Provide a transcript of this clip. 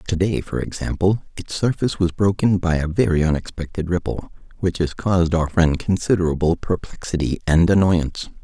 Today, for example, its surface was broken by a very unexpected ripple, which has caused our friend considerable perplexity and annoyance.